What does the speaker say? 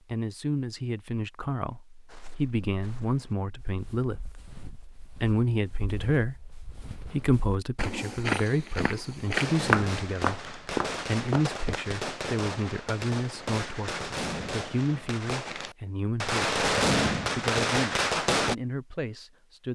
and as soon as he had finished Carl, he began once more to paint Lilith. And when he had painted her, he composed a picture for the very purpose of introducing them together. And in this picture, there was neither ugliness nor torture, but human feeling and human hate together blended, and in her place stood